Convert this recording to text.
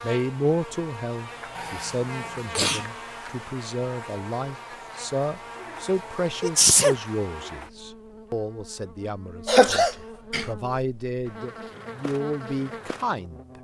May immortal health descend from heaven to preserve a life, sir, so precious as yours is. All, said the amorous pontiff, provided you'll be kind.